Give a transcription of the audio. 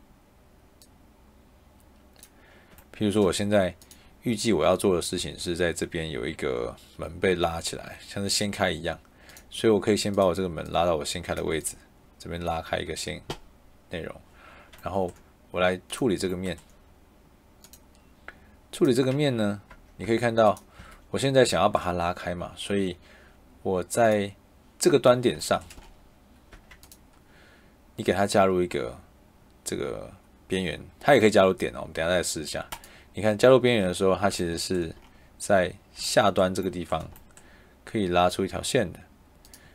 譬如说我现在预计我要做的事情是在这边有一个门被拉起来，像是掀开一样，所以我可以先把我这个门拉到我掀开的位置，这边拉开一个线内容，然后我来处理这个面。处理这个面呢，你可以看到我现在想要把它拉开嘛，所以我在这个端点上，你给它加入一个这个边缘，它也可以加入点哦，我们等一下再试一下。你看加入边缘的时候，它其实是在下端这个地方可以拉出一条线的，